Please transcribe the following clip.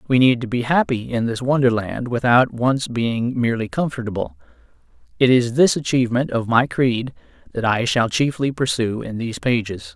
We need to be happy in this wonderland without once being merely comfortable. It is this achievement of my creed that I shall chiefly pursue in these pages.